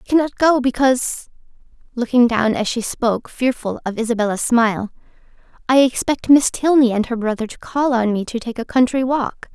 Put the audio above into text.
cannot go because," looking down as she spoke, fearful of Isabella's smile, "I expect Miss Tilney and her brother to call on me to take a country walk.